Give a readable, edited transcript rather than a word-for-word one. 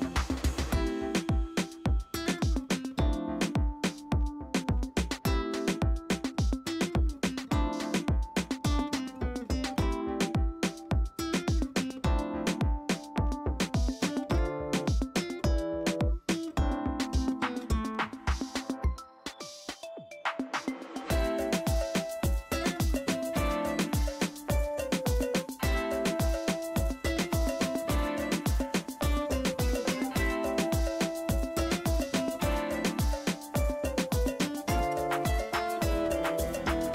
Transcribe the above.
(no speech)